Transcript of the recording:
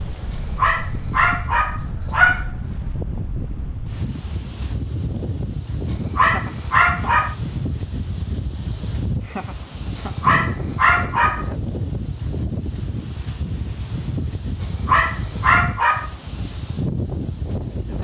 (no speech)